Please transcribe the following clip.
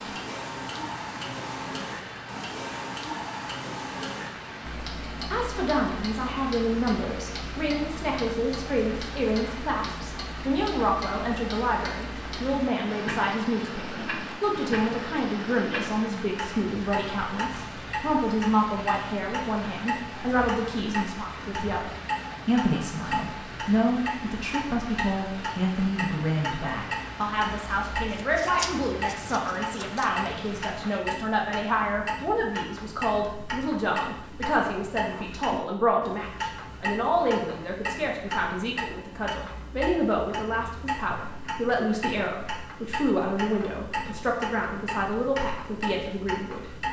As for diamonds, I have them in numbers. Rings, necklaces, sprigs, earrings, clasps. When young Rockwell entered the library, the old man laid aside his newspaper, looked at him with a kindly grimness on his big, smooth, ruddy countenance, rumpled his mop of white hair with one hand, and rattled the keys in his pocket with the other. Anthony smiled. No, if the truth must be told, Anthony grinned back. I'll have this house painted red, white, and blue next summer and see if that'll make his Dutch nose turn up any higher. One of these was called Little John, because he was 7 feet tall and broad to match, and in all England there could scarce be found his equal with the cudgel. Bending the bow with the last of his powder, he let loose the arrow, which flew out of the window and struck the ground beside a little path at the edge of the greenwood.